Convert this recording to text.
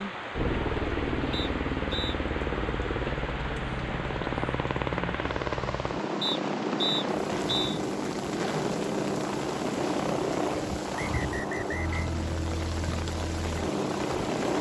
(no speech)